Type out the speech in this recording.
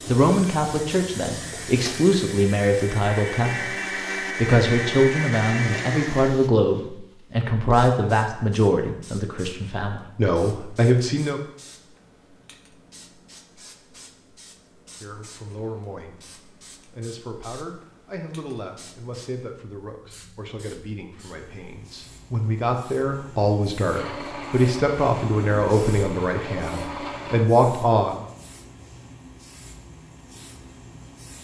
The Roman Catholic Church, then, exclusively marries the tithal tenth, because her children abound in every part of the globe and comprise the vast majority of the Christian family. No, I have seen no... Here from Lower Moyne. And as for powder, I have little left and must save that for the rooks, or shall get a beating for my pains. When we got there, all was dark, but he stepped off into a narrow opening on the right hand and walked on